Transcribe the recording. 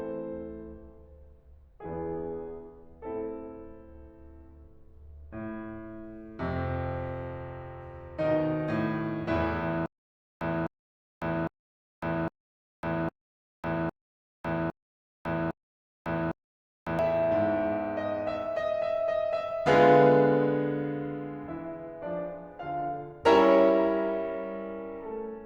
(no speech)